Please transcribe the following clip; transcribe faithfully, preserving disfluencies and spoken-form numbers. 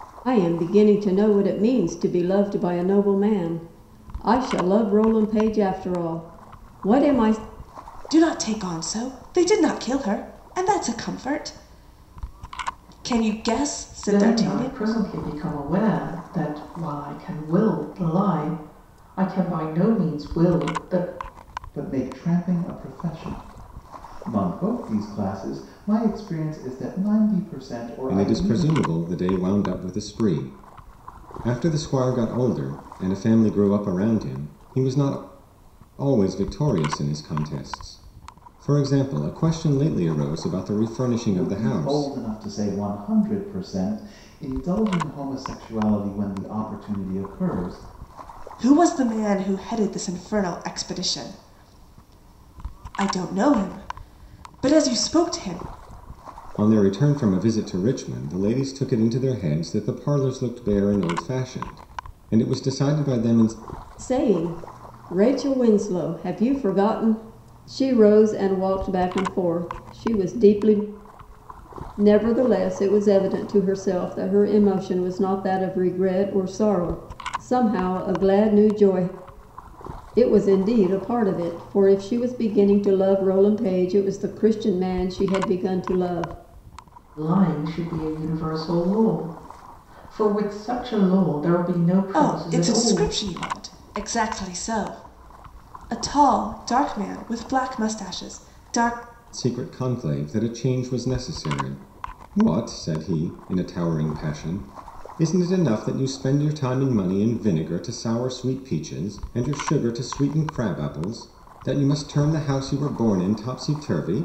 I am beginning to know what it means to be loved by a noble man. I shall love Roland Page after all. What am I... Do not take on so. They did not kill her, and that's a comfort. Can you guess, said D'Artagnan? I presently become aware that while I can will the lie, I can by no means will that... But make tramping a profession. Among both these classes, my experience is that ninety percent or... And it is presumable the day wound up with a spree. After the squire got older, and a family grew up around him, he was not always victorious in his contests. For example, a question lately arose about the refurnishing of the house. Old enough to say one hundred percent, indulge in homosexuality when the opportunity occurs. Who was the man who headed this infernal expedition? I don't know him. But as you spoke to him... On their return from a visit to Richmond, the ladies took it into their heads that the parlors looked bare and old-fashioned, and it was decided by them in... Saying, Rachel Winslow, have you forgotten? She rose and walked back and forth. She was deeply... Nevertheless, it was evident to herself that her emotion was not that of regret or sorrow. Somehow, a glad new joy... It was indeed a part of it, for if she was beginning to love Roland Page, it was the Christian man she had begun to love. Lying should be a universal law. For with such a law, there will be no promises. Oh, it's a description you want. Exactly so. A tall, dark man with black mustaches, dark... Secret conclave that a change was necessary. What, said he, in a towering passion, isn't it enough that you spend your time and money in vinegar to sour sweet peaches, and your sugar to sweeten crab apples, that you must turn the house you were born in topsy-turvy?